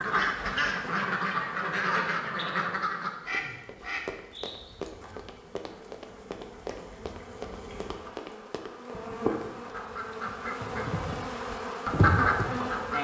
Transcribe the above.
(no speech)